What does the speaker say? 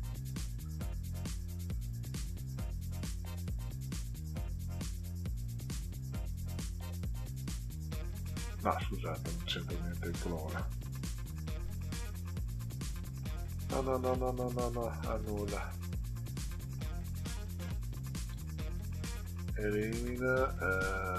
No, scusate, non c'entra niente il clone. No, annulla. Elimina